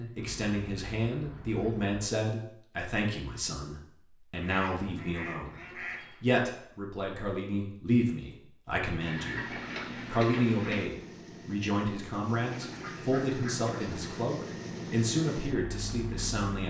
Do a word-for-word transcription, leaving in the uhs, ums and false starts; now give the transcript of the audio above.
Extending his hand, the old man said, "I thank you, my son, and now leave me alone." "Yet," replied Carlini, "leave me, I command you." Carlini obeyed, rejoined his comrades, folded himself in his cloak, and soon appeared to sleep as soundly